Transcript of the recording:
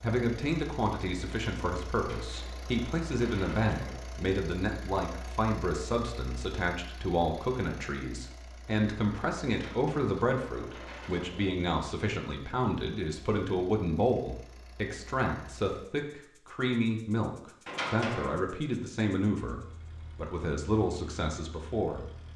Having obtained a quantity sufficient for his purpose, he places it in a bag made of the net-like fibrous substance attached to all coconut trees, and compressing it over the breadfruit, which being now sufficiently pounded is put into a wooden bowl, extracts a thick, creamy milk. After I repeated the same maneuver, but with as little success as before.